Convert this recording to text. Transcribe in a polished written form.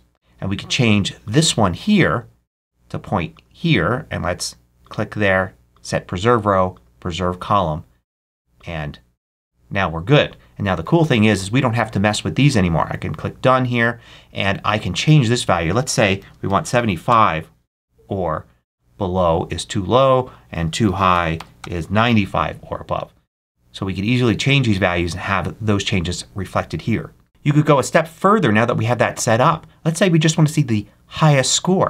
And we can change this one here to point here. And let's click there, set preserve row, preserve column. And now we're good. And now the cool thing is we don't have to mess with these anymore. I can click done here and I can change this value. Let's say we want 75 or below is too low and too high is 95 or above. So we can easily change these values and have those changes reflected here. You could go a step further now that we have that set up. Let's say we just want to see the highest score.